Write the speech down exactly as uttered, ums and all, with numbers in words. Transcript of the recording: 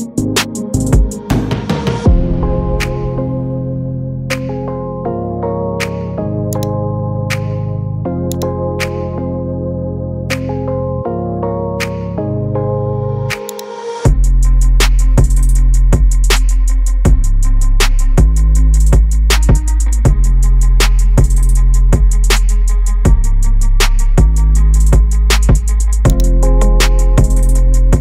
(no speech)